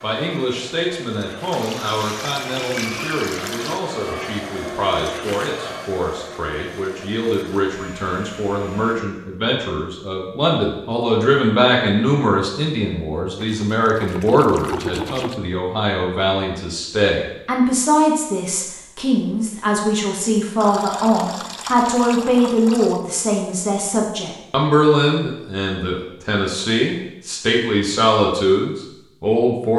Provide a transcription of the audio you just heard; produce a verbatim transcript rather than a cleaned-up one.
By English statesmen at home, our continental interior was also chiefly prized for its forest trade, which yielded rich returns for the merchant adventurers of London. Although driven back in numerous Indian wars, these American borderers had come to the Ohio Valley to stay. And besides this, kings, as we shall see farther on, had to obey the law the same as their subjects. Cumberland and the Tennessee, stately solitudes, old